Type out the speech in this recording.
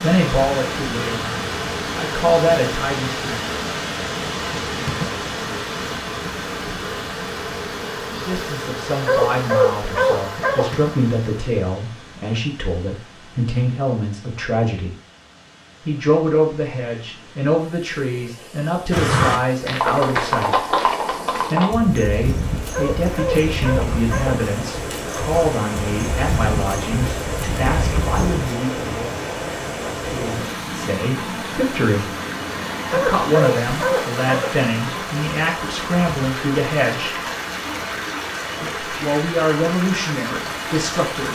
Then a ball or two later. I call that a tidy streak. Distance of some 5 miles or so. It struck me that the tale, as she told it, contained elements of tragedy. He drove it over the hedge, and over the trees, and up to the skies, and out of sight. And one day, a deputation of the inhabitants called on me at my lodgings to ask if I would lead to, say, victory. I caught one of them, the lad Fenning, in the act of scrambling through the hedge. While we are revolutionary, destructive,